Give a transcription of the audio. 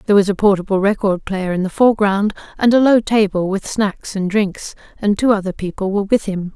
There was a portable record player in the foreground and a low table with snacks and drinks, and 2 other people were with him.